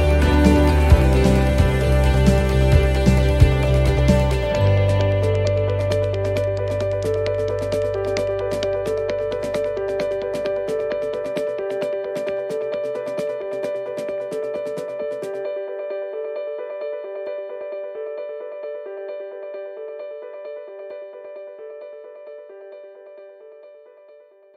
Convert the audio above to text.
(no speech)